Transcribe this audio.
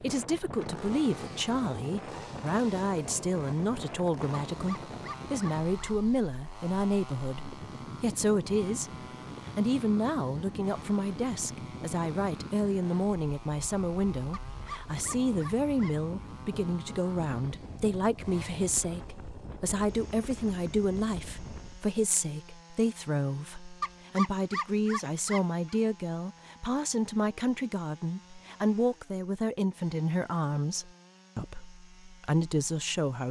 It is difficult to believe that Charlie, round-eyed still and not at all grammatical, is married to a miller in our neighbourhood. Yet so it is. And even now, looking up from my desk as I write early in the morning at my summer window, I see the very mill beginning to go round. They like me for his sake, as I do everything I do in life. For his sake, they throve. And by degrees I saw my dear girl pass into my country garden and walk there with her infant in her arms. And it is a show house.